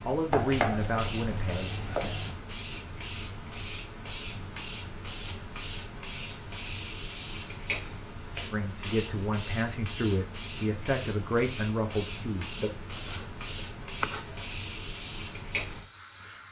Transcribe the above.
all of the reading about Winnipeg. To get to one passing through it the effect of a great unruffled sea.